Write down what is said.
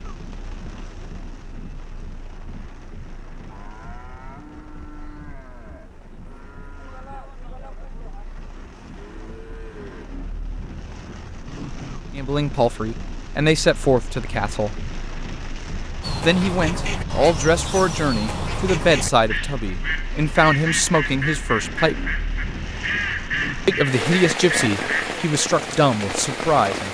Ambling palfrey, and they set forth to the castle. Then he went, all dressed for a journey, to the bedside of Tubby, and found him smoking his first pipe. Of the hideous gypsy, he was struck dumb with surprise and